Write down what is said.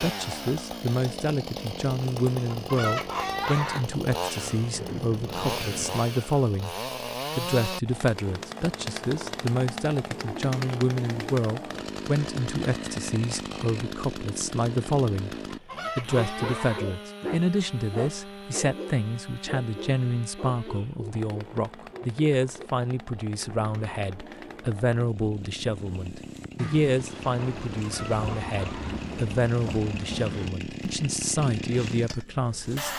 duchesses, the most delicate and charming women in the world, went into ecstasies over couplets like the following, addressed to the Federates. Duchesses, the most delicate and charming women in the world, went into ecstasies over couplets like the following, addressed to the Federates. In addition to this, he said things which had the genuine sparkle of the old rock. The years finally produce around the head a venerable dishevelment. The years finally produce around the head a venerable dishevelment. The ancient society of the upper classes